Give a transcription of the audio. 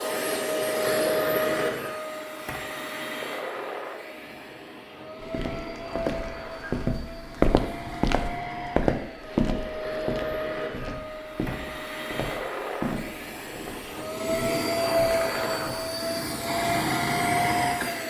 (no speech)